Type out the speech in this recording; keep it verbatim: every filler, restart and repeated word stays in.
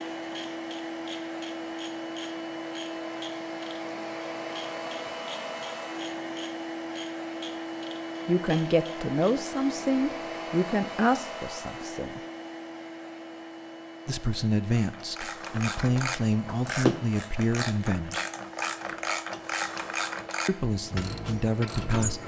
You can get to know something, you can ask for something. This person advanced, and the plain flame alternately appeared and vanished. Scrupulously endeavored to pass